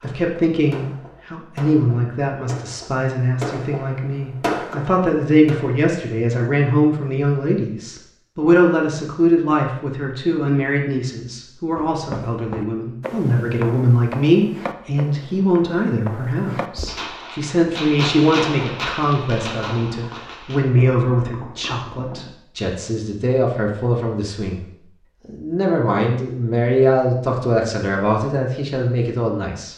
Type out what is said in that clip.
I've kept thinking how anyone like that must despise a nasty thing like me. I thought that the day before yesterday as I ran home from the young ladies. The widow led a secluded life with her 2 unmarried nieces, who are also elderly women. I'll never get a woman like me, and he won't either, perhaps. She sent for me. She wanted to make a conquest of me, to win me over with her chocolate. Chet sees the day of her fall from the swing. Never mind, Mary, I'll talk to Alexander about it and he shall make it all nice.